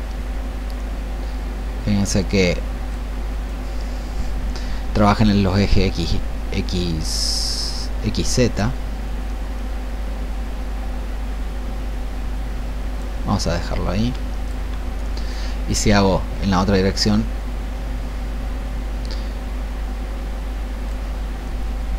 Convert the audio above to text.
Fíjense que trabajan en los ejes XZ. Vamos a dejarlo ahí. Y si hago en la otra dirección,